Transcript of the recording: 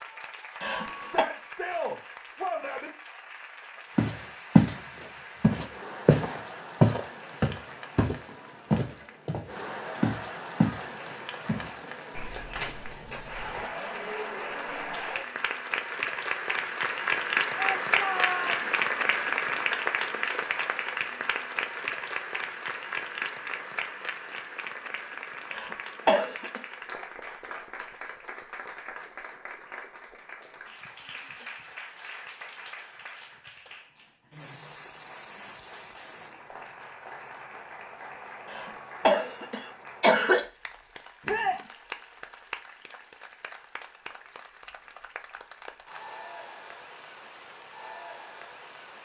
Stand still! Run at it!